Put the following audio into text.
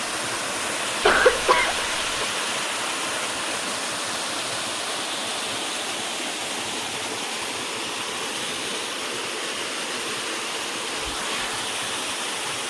(no speech)